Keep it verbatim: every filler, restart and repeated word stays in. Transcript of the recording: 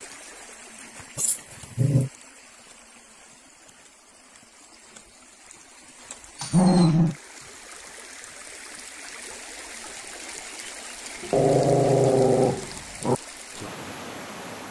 (no speech)